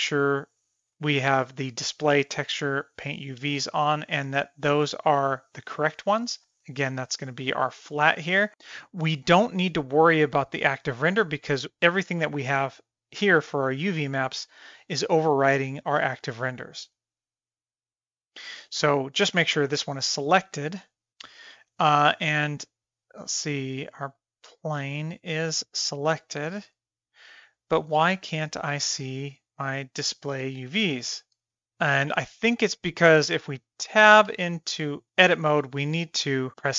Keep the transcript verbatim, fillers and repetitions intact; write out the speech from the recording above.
sure we have the display texture paint U Vs on and that those are the correct ones. Again, that's going to be our flat here. We don't need to worry about the active render because everything that we have here for our U V maps is overriding our active renders. So just make sure this one is selected. Uh, and let's see, our plane is selected. But why can't I see my display U Vs? And I think it's because if we tab into edit mode, we need to press